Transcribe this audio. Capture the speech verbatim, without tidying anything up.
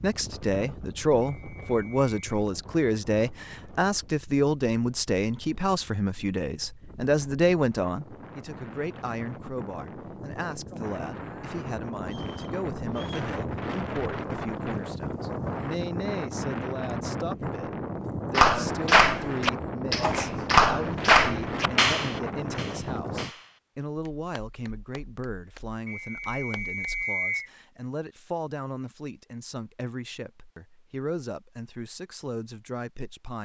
Next day, the Troll, for it was a Troll as clear as day, asked if the old dame would stay and keep house for him a few days, and as the day went on, he took a great iron crowbar, and asked the lad if he had a mind to go with him up the hill and quarry a few cornerstones. "Nay, nay," said the lad, "stop a bit. There are still three minutes. Out with your feet, and let me get into this house." In a little while came a great bird, flying with an island in its claws, and let it fall down on the fleet, and sunk every ship. He rose up, and threw six loads of dry pitch pine